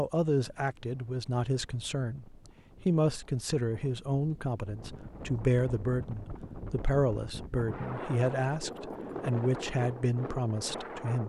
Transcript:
How others acted was not his concern. He must consider his own competence to bear the burden, the perilous burden he had asked and which had been promised to him.